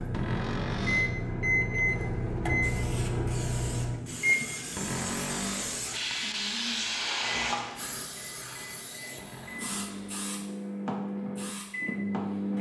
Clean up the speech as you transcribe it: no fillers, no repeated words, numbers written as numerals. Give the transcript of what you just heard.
(no speech)